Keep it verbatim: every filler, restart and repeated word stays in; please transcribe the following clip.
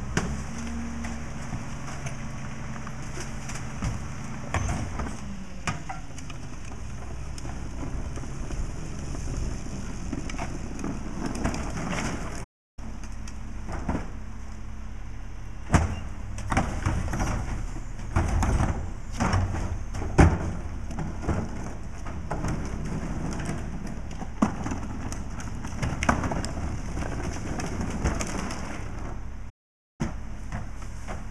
(no speech)